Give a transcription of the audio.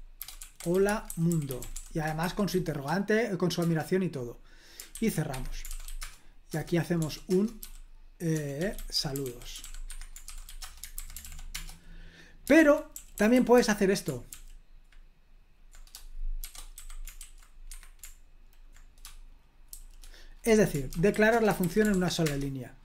Hola mundo. Y además con su interrogante, con su admiración y todo. Y cerramos. Y aquí hacemos un saludos. Pero también puedes hacer esto. Es decir, declarar la función en una sola línea.